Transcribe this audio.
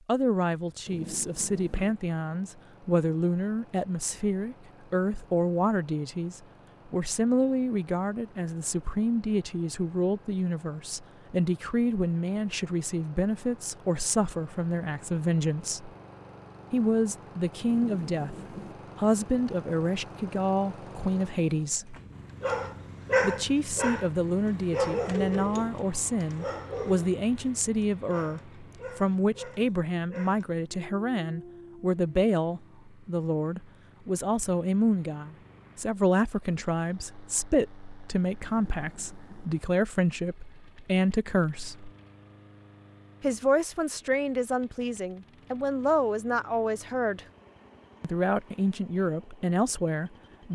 Other rival chiefs of city pantheons, whether lunar, atmospheric, earth, or water deities, were similarly regarded as the supreme deities who ruled the universe and decreed when man should receive benefits or suffer from their acts of vengeance. He was the king of death, husband of Ereshkigal, queen of Hades. The chief seat of the lunar deity, Nannar or Sin, was the ancient city of Ur, from which Abraham migrated to Haran, where the Baal, the Lord, was also a moon god. Several African tribes spit to make compacts, declare friendship, and to curse. His voice when strained is unpleasing, and when low is not always heard. Throughout ancient Europe and elsewhere,